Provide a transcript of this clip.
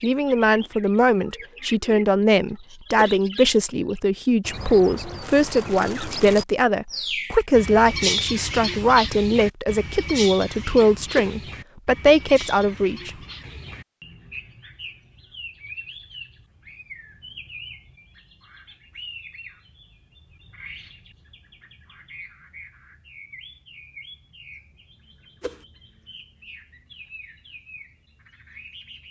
Leaving the man for the moment, she turned on them, dabbing viciously with her huge paws, first at one, then at the other. Quick as lightning, she struck right and left as a kitten will at a twirled string, but they kept out of reach.